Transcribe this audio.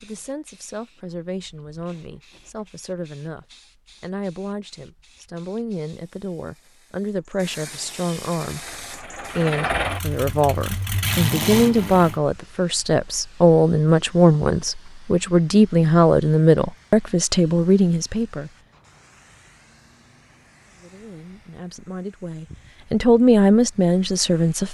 but the sense of self-preservation was on me, self-assertive enough, and I obliged him, stumbling in at the door under the pressure of a strong arm and with a revolver, and beginning to boggle at the first steps, old and much worn ones, which were deeply hollowed in the middle. Breakfast table reading his paper, in an absent-minded way, and told me I must manage the servants' affairs.